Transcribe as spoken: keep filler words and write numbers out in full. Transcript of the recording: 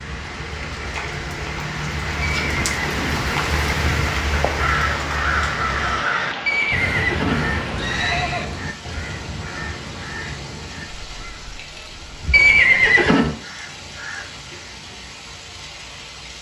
(no speech)